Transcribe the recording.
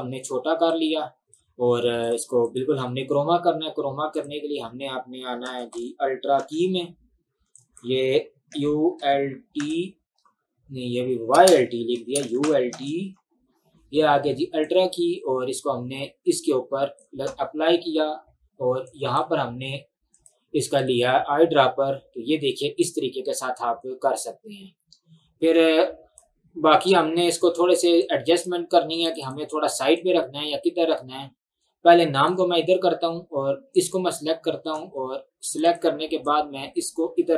हमने छोटा कर लिया और इसको बिल्कुल हमने क्रोमा करना है। क्रोमा करने के लिए हमने आपने आना है जी अल्ट्रा की में, ये ULT नहीं, ये भी YLT लिख दिया, ULT ये आ गया जी अल्ट्रा की। और इसको हमने इसके ऊपर अप्लाई किया और यहाँ पर हमने इसका लिया आई ड्रॉपर। तो ये देखिए इस तरीके के साथ आप कर सकते हैं। फिर बाकी हमने इसको थोड़े से एडजस्टमेंट करनी है कि हमें थोड़ा साइड पे रखना है या किधर रखना है। पहले नाम को मैं इधर करता हूँ और इसको मैं सिलेक्ट करता हूँ और सिलेक्ट करने के बाद मैं इसको इधर